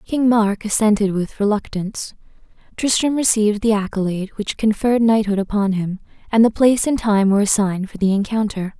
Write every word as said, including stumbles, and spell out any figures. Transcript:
King Mark assented with reluctance. Tristram received the accolade which conferred knighthood upon him, and the place and time were assigned for the encounter.